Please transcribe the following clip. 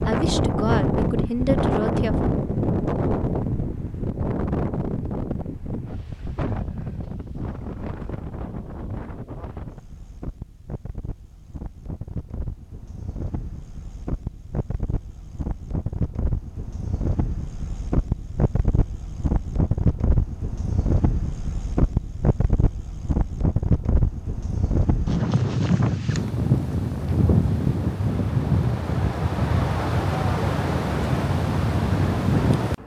I wish to God we could hinder Dorothea